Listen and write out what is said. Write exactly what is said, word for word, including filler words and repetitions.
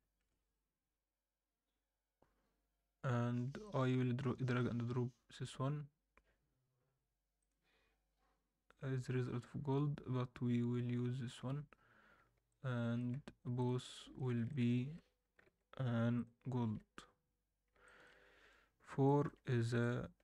and I will draw, drag and drop this one as a result of gold, but we will use this one, and both will be an gold. Four is a